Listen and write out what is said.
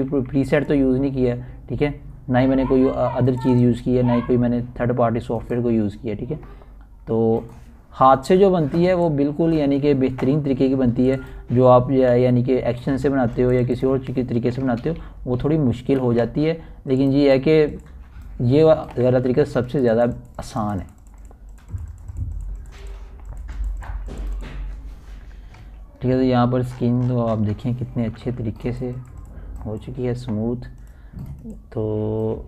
Preset तो use नहीं किया, ठीक है, ना ही मैंने कोई अदर चीज़ यूज़ की है, ना ही कोई मैंने थर्ड पार्टी सॉफ्टवेयर को यूज़ किया, ठीक है। तो हाथ से जो बनती है वो बिल्कुल यानी कि बेहतरीन तरीके की बनती है। जो आप यानी कि एक्शन से बनाते हो या किसी और तरीके से बनाते हो वो थोड़ी मुश्किल हो जाती है, लेकिन ये है कि ये वाला तरीका सबसे ज़्यादा आसान है। ठीक है, तो यहाँ पर स्किन तो आप देखें कितने अच्छे तरीके से हो चुकी है, स्मूथ। तो